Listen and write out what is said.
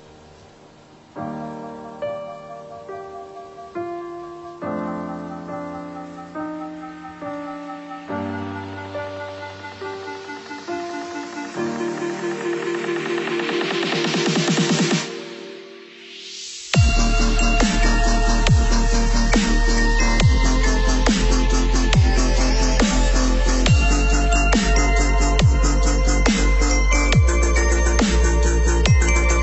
(no speech)